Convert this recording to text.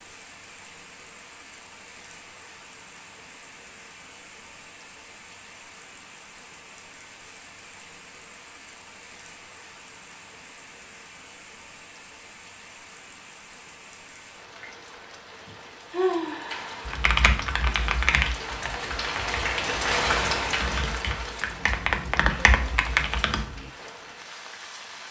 (no speech)